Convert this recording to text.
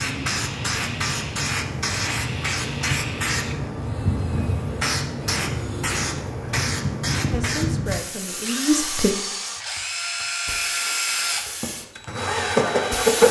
Has since spread from the 80s to